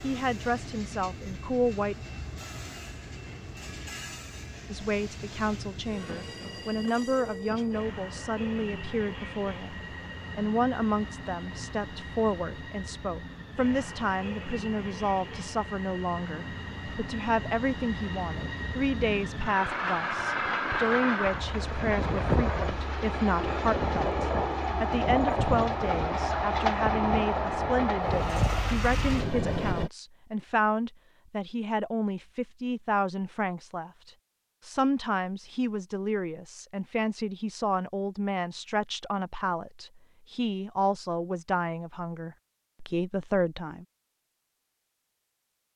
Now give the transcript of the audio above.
He had dressed himself in cool white his way to the council chamber, when a number of young nobles suddenly appeared before him, and one amongst them stepped forward and spoke. From this time, the prisoner resolved to suffer no longer, but to have everything he wanted. 3 days passed thus, during which his prayers were frequent, if not heartfelt. At the end of 12 days, after having made a splendid dinner, he reckoned his accounts, and found that he had only 50,000 francs left. Sometimes he was delirious, and fancied he saw an old man stretched on a pallet. He, also, was dying of hunger. The third time.